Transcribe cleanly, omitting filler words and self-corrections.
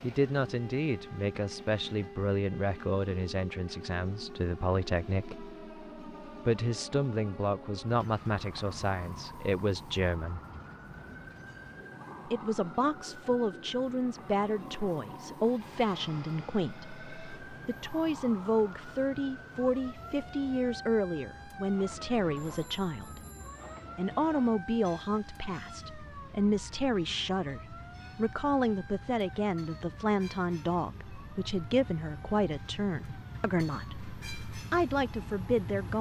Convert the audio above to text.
He did not indeed make a specially brilliant record in his entrance exams to the Polytechnic. But his stumbling block was not mathematics or science, it was German. It was a box full of children's battered toys, old-fashioned and quaint. The toys in vogue 30, 40, 50 years earlier, when Miss Terry was a child. An automobile honked past, and Miss Terry shuddered, recalling the pathetic end of the Flanton dog, which had given her quite a turn. Juggernaut. I'd like to forbid their going.